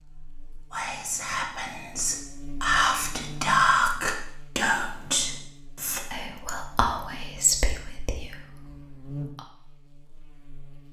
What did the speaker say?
What happens after dark? Don't. I will always be with you.